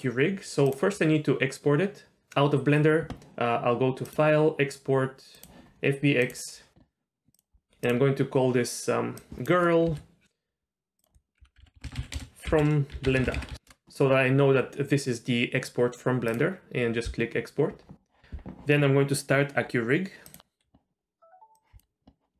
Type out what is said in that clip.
QRig. So first I need to export it out of Blender. I'll go to File, Export, FBX, and I'm going to call this girl from Blender, so that I know that this is the export from Blender, and just click Export. Then I'm going to start a QRig.